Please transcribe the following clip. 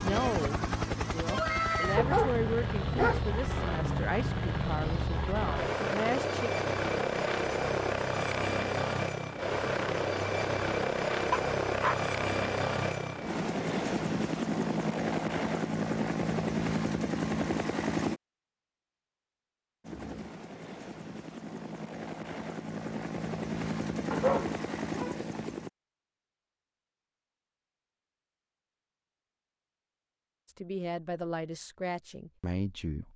No. The laboratory work includes for this semester ice cream parlors as well. Last to be had by the lightest scratching. Made you.